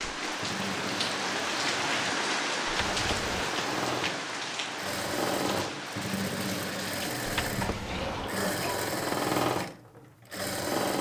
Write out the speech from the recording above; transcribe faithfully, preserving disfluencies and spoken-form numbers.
(no speech)